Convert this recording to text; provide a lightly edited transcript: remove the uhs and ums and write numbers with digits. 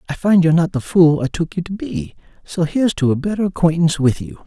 I find you're not the fool I took you to be, so here's to a better acquaintance with you.